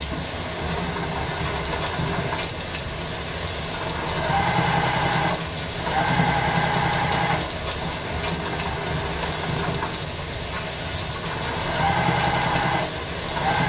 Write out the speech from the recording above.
(no speech)